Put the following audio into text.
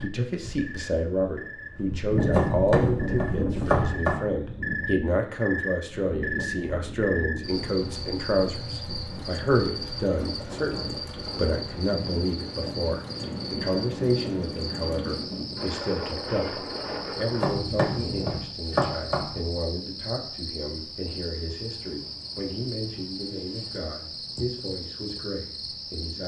He took his seat beside Robert, who chose out all the tidbits for his new friend. He had not come to Australia to see Australians in coats and trousers. I heard it was done, certainly, but I could not believe it before. The conversation with him, however, was still kept up. Everyone felt the interest in the child and wanted to talk to him and hear his history. When he mentioned the name of God, his voice was grave and his eyes